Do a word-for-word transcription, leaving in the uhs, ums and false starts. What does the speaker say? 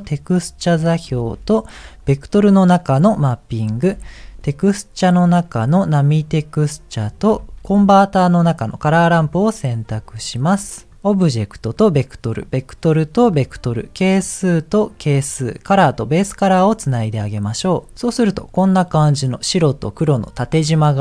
テクスチャ座標とベクトルの中のマッピング、テクスチャの中の波テクスチャとコンバーターの中のカラーランプを選択します。オブジェクトとベクトル、ベクトルとベクトル、係数と係数、カラーとベースカラーをつないであげましょう。そうするとこんな感じの白と黒の縦縞が